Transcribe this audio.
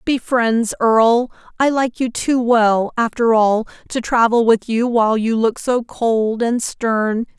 Be friends, Earl. I like you too well, after all, to travel with you while you look so cold and stern